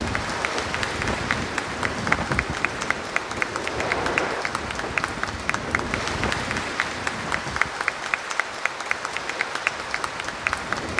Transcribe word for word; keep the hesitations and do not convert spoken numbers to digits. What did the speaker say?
(no speech)